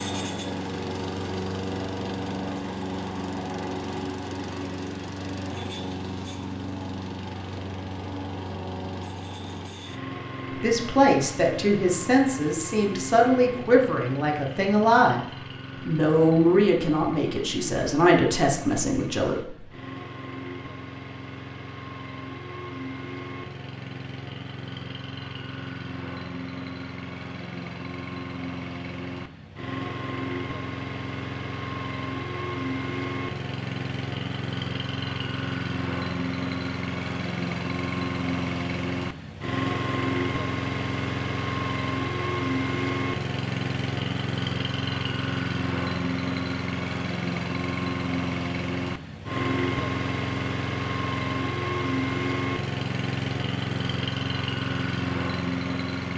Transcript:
This place that to his senses seemed subtly quivering like a thing alive. "No, Maria cannot make it," she says, "and I detest messing with Jello."